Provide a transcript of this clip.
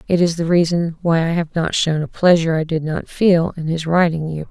It is the reason why I have not shown a pleasure I did not feel in his writing you.